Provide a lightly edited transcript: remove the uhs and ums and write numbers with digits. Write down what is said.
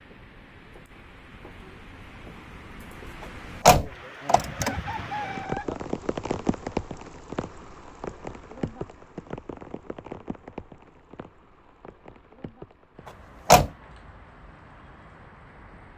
(no speech)